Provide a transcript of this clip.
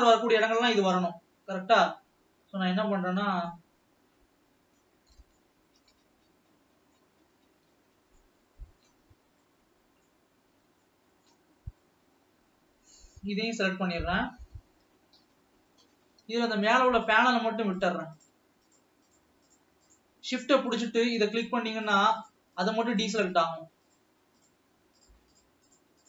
வரக்கூடிய இடங்கள்லாம் இது வரணும். கரெக்டா? சோ நான் என்ன பண்றேன்னா இதையும் செலக்ட் பண்ணிடுறேன். இதுல அந்த மேல உள்ள பேனலை மட்டும் விட்டுறேன். ஷிஃப்ட்டை பிடிச்சிட்டு இதை கிளிக் பண்ணீங்கன்னா அதை மட்டும் டீசெலக்ட் ஆகும்.